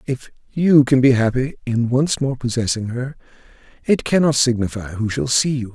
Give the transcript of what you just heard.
If you can be happy in once more possessing her, it cannot signify who shall see you.